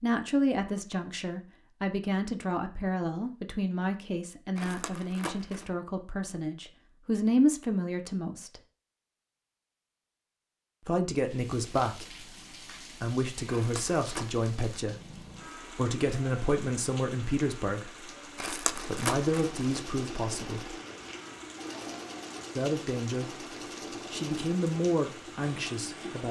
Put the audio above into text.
Naturally, at this juncture, I began to draw a parallel between my case and that of an ancient historical personage, whose name is familiar to most. Tried to get Nicholas back, and wished to go herself to join Petya, or to get him an appointment somewhere in Petersburg, but neither of these proved possible. Out of danger, she became the more anxious about